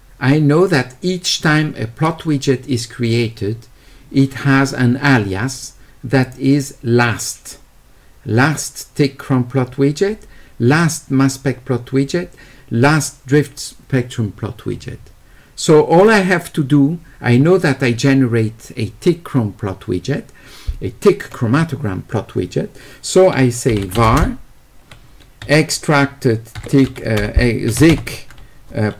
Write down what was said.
I know that each time a plot widget is created, it has an alias that is last. Last tick from plot widget, last mass spec plot widget, last drift spectrum plot widget. So all I have to do, I know that I generate a tick chrome plot widget, a tick chromatogram plot widget. So I say var extracted tick zik